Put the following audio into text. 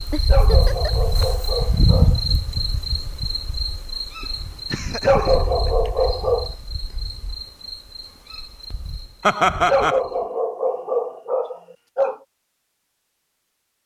Ha ha ha ha!